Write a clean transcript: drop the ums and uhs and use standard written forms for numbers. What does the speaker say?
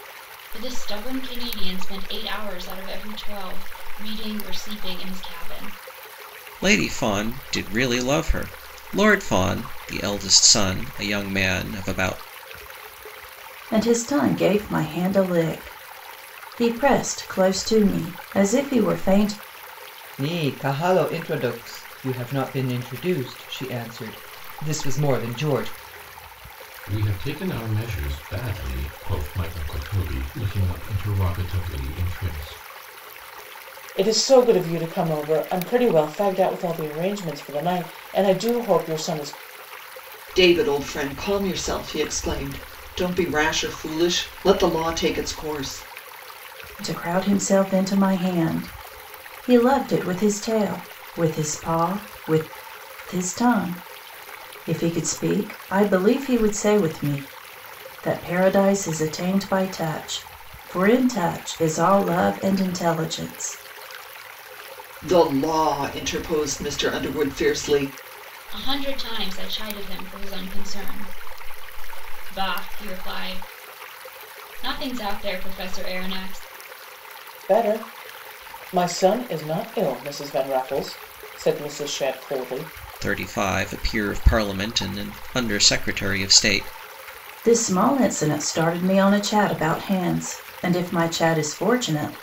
But this stubborn Canadian spent 8 hours out of every 12 reading or sleeping in his cabin. Lady Fawn did really love her. Lord Fawn, the eldest son, a young man of about... And his tongue gave my hand a lick. He pressed close to me, as if he were faint. Ni kahalo introdux. You have not been introduced, she answered. This was more than George. We have taken our measures badly, quoth my Uncle Toby, looking up interrogatively in Tris. It is so good of you to come over. I'm pretty well fagged out with all the arrangements for the night, and I do hope your son is... David, old friend, calm yourself, he exclaimed. Don't be rash or foolish. Let the law take its course. To crowd himself into my hand. He loved it with his tail, with his paw, with his tongue. If he could speak, I believe he would say with me that paradise is attained by touch, for in touch is all love and intelligence. The law, interposed Mr. Underwood fiercely. 100 times I chided him for his unconcern. Bah, he replied. Nothing's out there, Professor Aronnax. Better. My son is not ill, Mrs. Van Raffles, said Mrs. Shadd coldly. 35, a peer of Parliament and an Under-Secretary of State. This small incident started me on a chat about hands, and if my chat is fortunate,